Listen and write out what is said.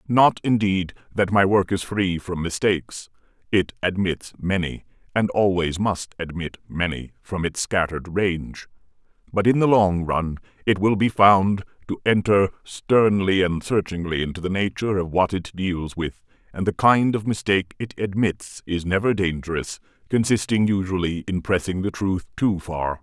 Not, indeed, that my work is free from mistakes. It admits many, and always must admit many from its scattered range. But in the long run, it will be found to enter sternly and searchingly into the nature of what it deals with, and the kind of mistake it admits is never dangerous, consisting usually in pressing the truth too far.